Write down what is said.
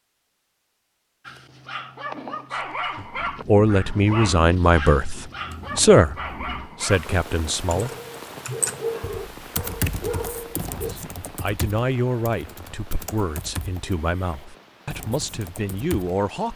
or let me resign my berth." "Sir," said Captain Smollett, "I deny your right to put words into my mouth." "That must have been you or Hawkins."